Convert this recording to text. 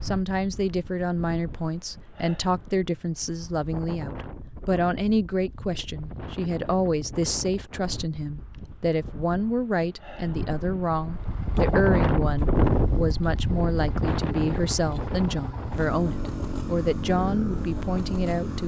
Sometimes they differed on minor points, and talked their differences lovingly out; but on any great question she had always this safe trust in him, that if one were right and the other wrong, the erring one was much more likely to be herself than John, her own it, or that John would be pointing it out to